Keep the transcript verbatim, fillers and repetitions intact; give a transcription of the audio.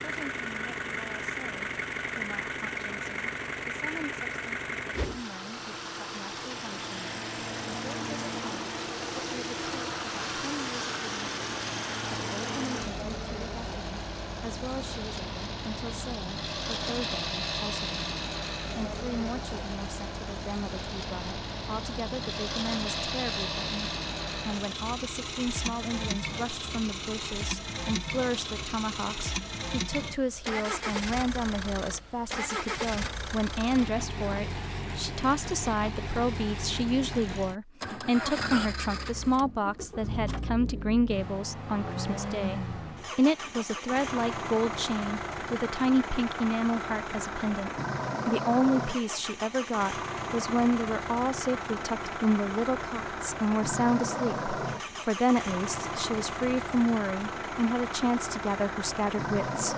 Certain can manipulate soul in that potency. The summon substance is the unknown which is but natural function. The whole visit out, but through the truth about ten years of living of opening the event to the Bethany, as well as she was able, until Sarah, her third daughter, also died. And three more children were sent to their grandmother to be brought up. Altogether, the big man was terribly frightened. And when all the sixteen small Indians rushed from the bushes and flourished their tomahawks, he took to his heels and ran down the hill as fast as he could go. When Anne dressed for it, she tossed aside the pearl beads she usually wore and took from her trunk the small box that had come to Green Gables on Christmas Day. In it was a thread-like gold chain with a tiny pink enamel heart as a pendant. The only piece she ever got was when they were all safely tucked in their little cots and were sound asleep, for then at least she was free from worry and had a chance to gather her scattered wits.